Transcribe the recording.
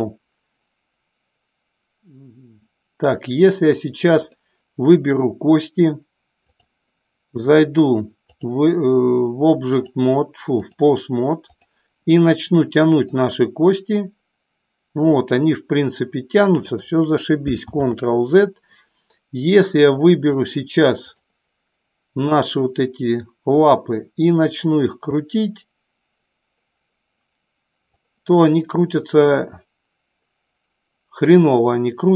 Так, если я сейчас выберу кости, зайду в Object Mode, в Pose Mode и начну тянуть наши кости, вот они в принципе тянутся, все зашибись, Ctrl-Z. Если я выберу сейчас наши вот эти лапы и начну их крутить, то они крутятся хреново, они крутятся.